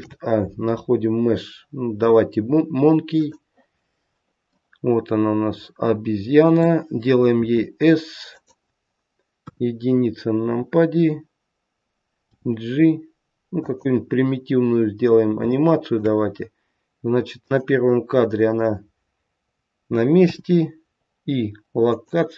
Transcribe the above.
Находим mesh. Давайте monkey. Вот она у нас обезьяна. Делаем ей S. Единица на нампаде. G. Какую-нибудь примитивную сделаем анимацию. Давайте. Значит, на первом кадре она на месте. И локация.